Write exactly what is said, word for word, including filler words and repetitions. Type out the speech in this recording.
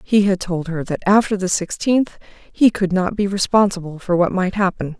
He had told her that after the sixteenth, he could not be responsible for what might happen.